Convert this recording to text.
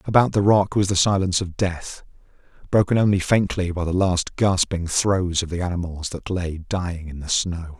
About the rock was the silence of death, broken only faintly by the last gasping throes of the animals that lay dying in the snow.